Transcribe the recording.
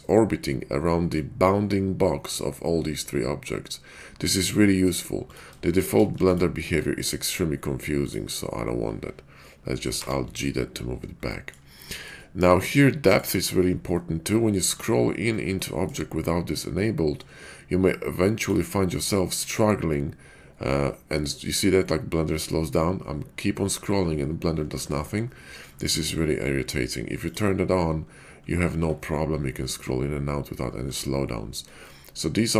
orbiting around the bounding box of all these three objects. This is really useful. The default Blender behavior is extremely confusing, so I don't want that. Let's just Alt-G that to move it back. Now here depth is really important too. When you scroll into object without this enabled, you may eventually find yourself struggling, and you see that like Blender slows down. I'm keep on scrolling and Blender does nothing. This is really irritating. If you turn it on, you have no problem. You can scroll in and out without any slowdowns. So these